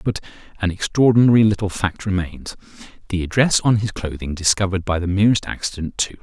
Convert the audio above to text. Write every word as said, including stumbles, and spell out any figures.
But an extraordinary little fact remains: the address on his clothing discovered by the merest accident too.